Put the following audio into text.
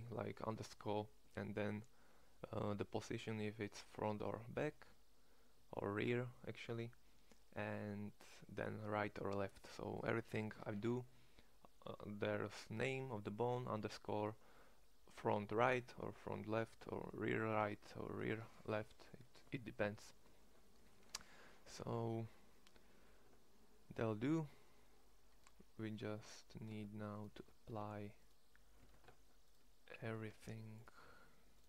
like on the scroll, and then the position, if it's front or back or rear actually, and then right or left. So everything I do, there's name of the bone, underscore, front right or front left or rear right or rear left, it depends. So that'll do. We just need now to apply everything